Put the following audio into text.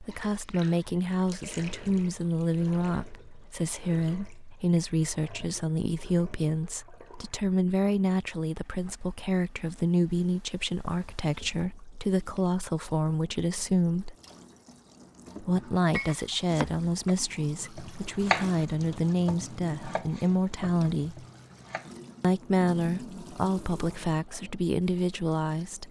The custom of making houses and tombs in the living rock, says Hiran in his researches on the Ethiopians, determined very naturally the principal character of the Nubian Egyptian architecture to the colossal form which it assumed. What light does it shed on those mysteries which we hide under the names death and immortality? In like manner, all public facts are to be individualized,